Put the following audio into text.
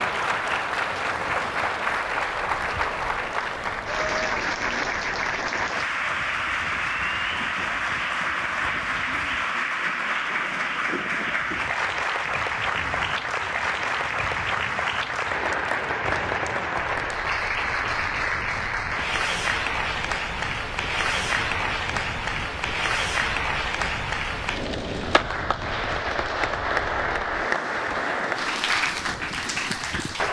(no speech)